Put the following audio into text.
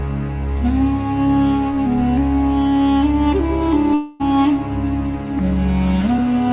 (no speech)